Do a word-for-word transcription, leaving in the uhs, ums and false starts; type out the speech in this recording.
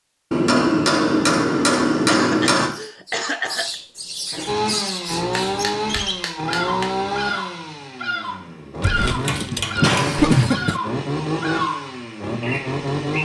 (no speech)